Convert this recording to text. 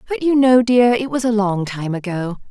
But you know, dear, it was a long time ago.